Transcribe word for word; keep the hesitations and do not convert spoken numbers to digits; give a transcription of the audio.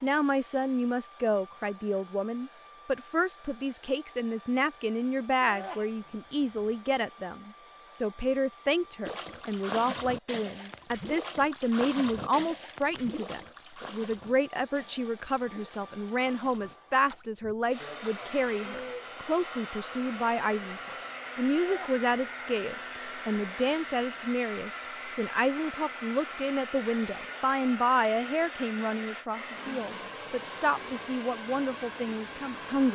"Now, my son, you must go," cried the old woman; "but first put these cakes and this napkin in your bag, where you can easily get at them." So Peter thanked her and was off like the wind. At this sight the maiden was almost frightened to death. With a great effort she recovered herself and ran home as fast as her legs would carry her, closely pursued by Eisenkopf. The music was at its gayest, and the dance at its merriest, when Eisenkopf looked in at the window. By and by a hare came running across the field, but stopped to see what wonderful thing was coming.